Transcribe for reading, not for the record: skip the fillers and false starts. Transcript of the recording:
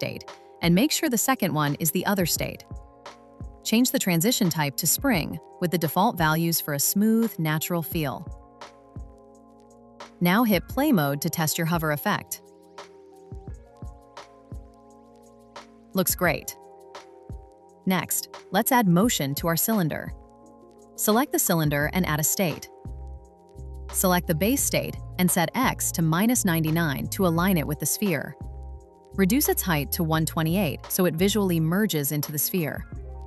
date, and make sure the second one is the other state. Change the transition type to spring with the default values for a smooth, natural feel. Now hit play mode to test your hover effect. Looks great. Next, let's add motion to our cylinder. Select the cylinder and add a state. Select the base state and set X to -99 to align it with the sphere. Reduce its height to 128 so it visually merges into the sphere.